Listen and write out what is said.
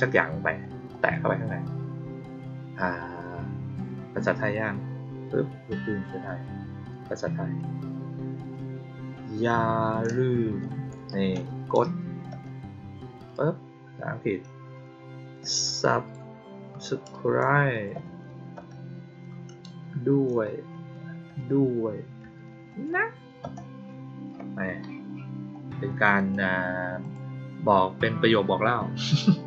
สักอย่างลงไปแตะเข้าไปข้างในภาษาไทยย่างปึ๊บพื้นภาษาไทยอย่าลืมนี่กดปึ๊บภาษาอังกฤษ subscribe ด้วยนะเป็นการบอกเป็นประโยคบอกเล่า